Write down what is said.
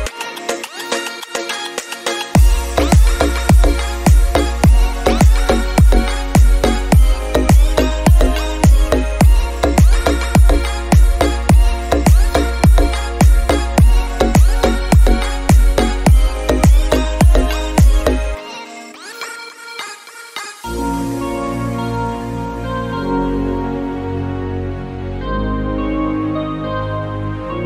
(no speech)